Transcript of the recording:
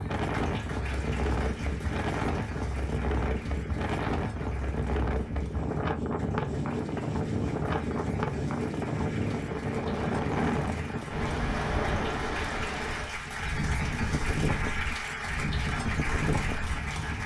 (no speech)